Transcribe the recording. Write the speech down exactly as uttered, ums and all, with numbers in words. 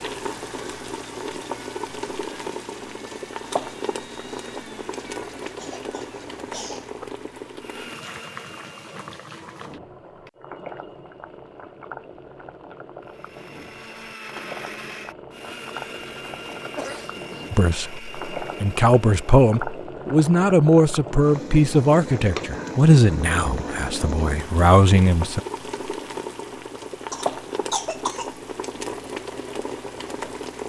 In Cowper's poem was not a more superb piece of architecture. What is it now? Asked the boy, rousing himself.